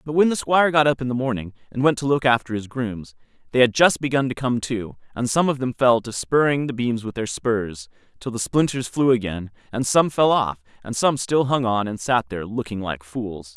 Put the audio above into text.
But when the squire got up in the morning, and went to look after his grooms, they had just begun to come to, and some of them fell to spurring the beams with their spurs, till the splinters flew again, and some fell off, and some still hung on and sat there looking like fools.